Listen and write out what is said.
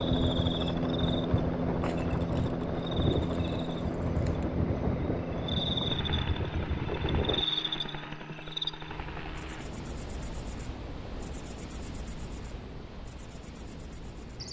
(no speech)